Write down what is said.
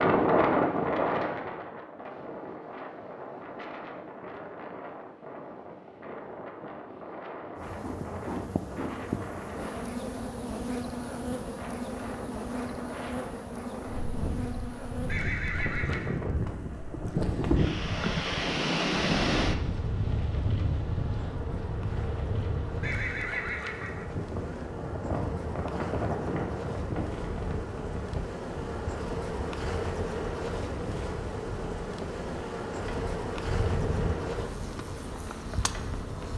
(no speech)